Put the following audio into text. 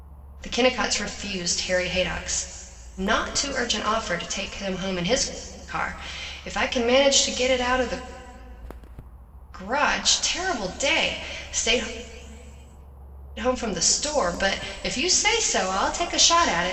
The Kennicotts refused Harry Haydock's not too urgent offer to take him home in his car. "If I can manage to get it out of the garage, terrible day. Stayed home from the store, but if you say so, I'll take a shot at it."